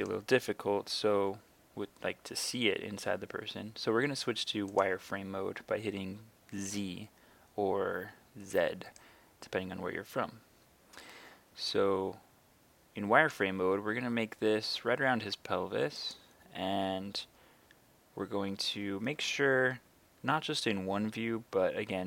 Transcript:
a little difficult, so would like to see it inside the person. So we're going to switch to wireframe mode by hitting Z or Z, depending on where you're from. So in wireframe mode, we're going to make this right around his pelvis, and we're going to make sure, not just in one view, but again,